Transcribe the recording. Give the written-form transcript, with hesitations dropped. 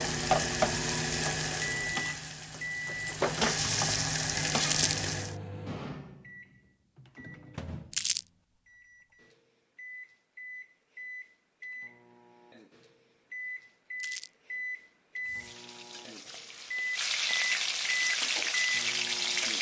(no speech)